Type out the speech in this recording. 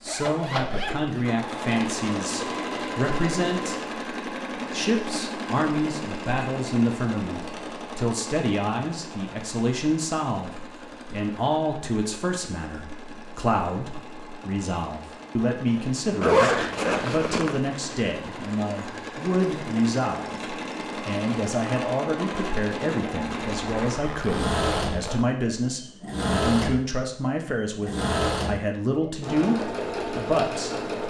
So hypochondriac fancies represent ships, armies, and battles in the firmament, till steady eyes the exhalation solve, and all to its first matter, cloud, resolve. Let me consider it, but till the next day, and I would resolve. And as I had already prepared everything as well as I could, as to my business, whom to entrust my affairs with, I had little to do, but